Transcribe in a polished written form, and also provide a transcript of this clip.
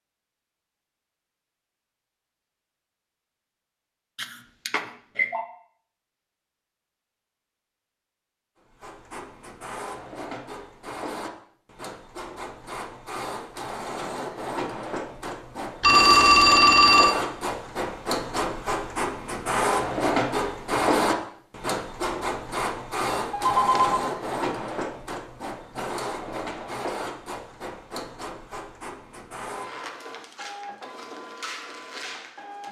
(no speech)